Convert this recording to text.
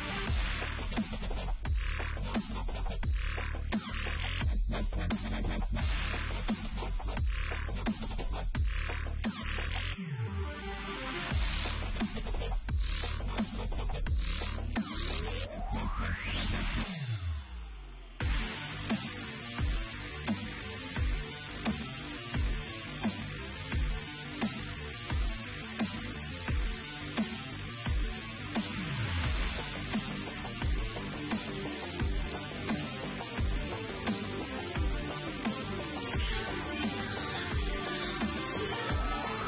(no speech)